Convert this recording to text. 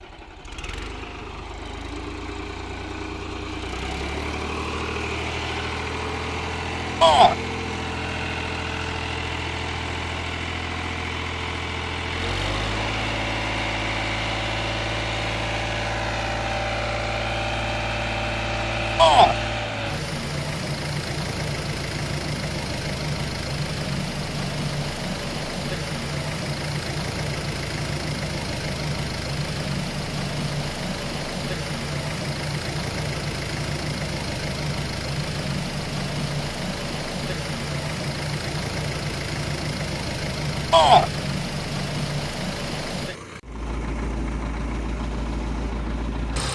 Oh! Oh! Oh!